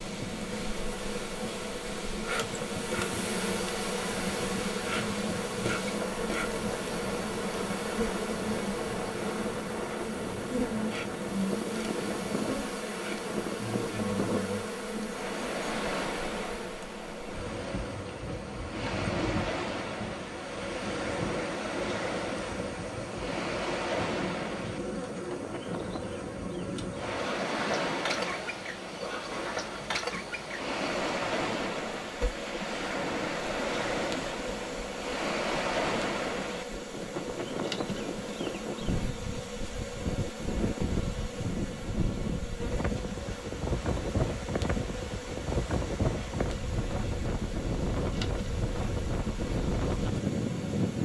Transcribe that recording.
(no speech)